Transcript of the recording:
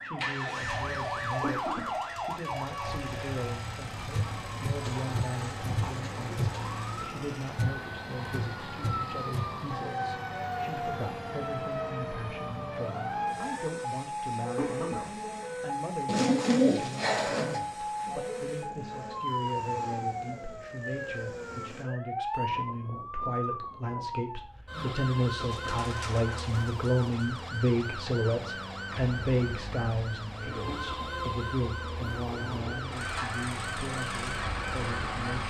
preview of she did not see the girl nor the young man she did not notice their visits to each other's easels. She forgot everything in the passion of trouble. I don't want to marry anyone, and Mother knows but beneath this exterior there lay a deep true nature which found expression in twilight landscapes, the tenderness of cottage lights and the gloaming vague silhouettes and vague skies and fields of the good and wise man who used to for his nature.